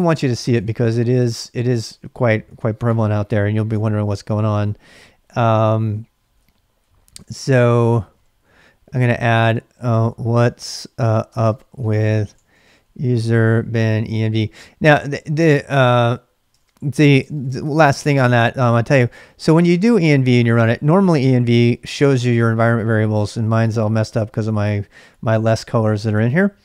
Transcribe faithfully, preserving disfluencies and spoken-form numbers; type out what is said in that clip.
I want you to see it because it is it is quite quite prevalent out there, and you'll be wondering what's going on. Um, so I'm going to add uh, what's uh, up with user Ben E M D. Now the the, uh, the the last thing on that, um, I'll tell you. So when you do E N V and you run it, normally E N V shows you your environment variables, and mine's all messed up because of my my less colors that are in here.